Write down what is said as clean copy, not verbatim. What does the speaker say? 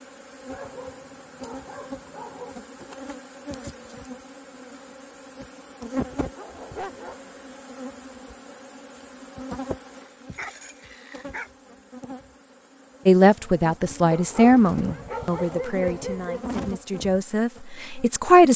They left without the slightest ceremony. "Over the prairie tonight," said Mr. Joseph. "It's quite a